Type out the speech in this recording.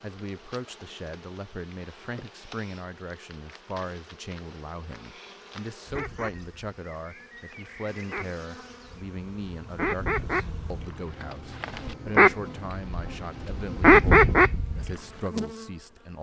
As we approached the shed, the leopard made a frantic spring in our direction as far as the chain would allow him, and this so frightened the Chukadar that he fled in terror, leaving me in utter darkness of the goat house. But in a short time my shot evidently told him, as his struggles ceased and